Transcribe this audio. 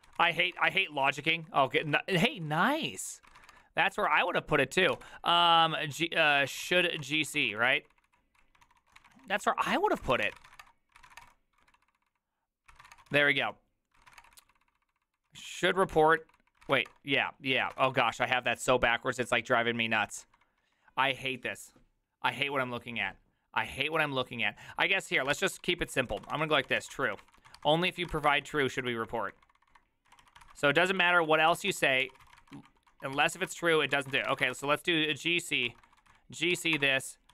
I hate logicking. Okay, hey, nice. That's where I would have put it too. Should GC, right? That's where I would have put it. There we go. Should report. Wait, yeah. Oh gosh, I have that so backwards. It's like driving me nuts. I hate this. I hate what I'm looking at. I guess here, let's just keep it simple. I'm gonna go like this, true. Only if you provide true should we report. So it doesn't matter what else you say, unless if it's true, it doesn't do it. Okay, so let's do a GC. GC this.